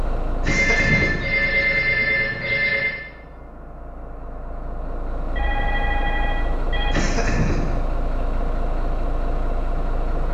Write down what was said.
(no speech)